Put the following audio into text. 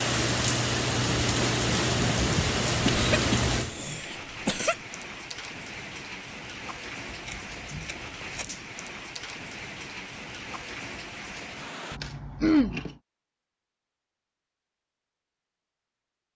(no speech)